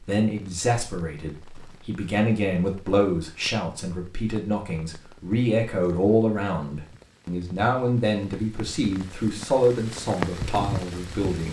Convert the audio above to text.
Then, exasperated, he began again with blows, shouts, and repeated knockings, re-echoed all around, and is now and then to be perceived through solid and sombre piles of building